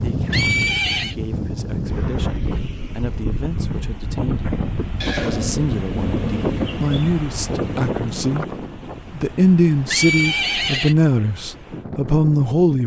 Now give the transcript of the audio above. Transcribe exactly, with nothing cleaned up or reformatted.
the account he gave of his expedition, and of the events which had detained him, was a singular one indeed. "My nearest accuracy, the Indian city of Benares, upon the holy